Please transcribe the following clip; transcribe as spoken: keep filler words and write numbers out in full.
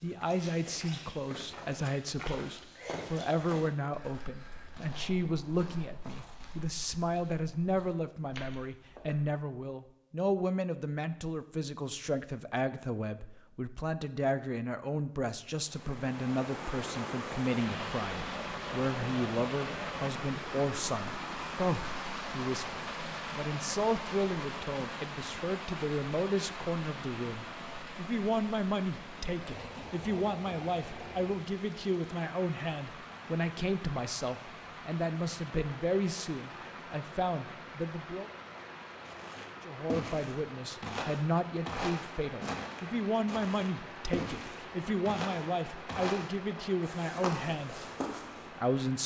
The eyes I'd seen closed, as I had supposed, forever were now open, and she was looking at me with a smile that has never left my memory and never will. No woman of the mental or physical strength of Agatha Webb would plant a dagger in her own breast just to prevent another person from committing a crime, whether he lover, husband, or son. Oh, he whispered, but in so thrilling a tone it was heard to the remotest corner of the room. If you want my money, take it. If you want my life, I will give it to you with my own hand. When I came to myself, and that must have been very soon, I found that the blow a horrified witness had not yet proved fatal. If you want my money, take it. If you want my life, I will give it to you with my own hand. I was in